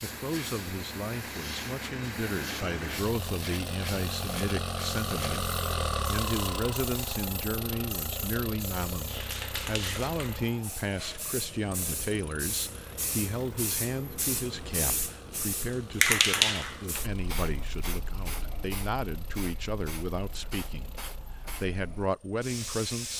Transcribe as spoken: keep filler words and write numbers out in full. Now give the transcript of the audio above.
The close of his life was much embittered by the growth of the anti-Semitic sentiment, and his residence in Germany was merely nominal. As Valentin passed Christian the tailor's, he held his hand to his cap, prepared to take it off if anybody should look out. They nodded to each other without speaking. They had brought wedding presents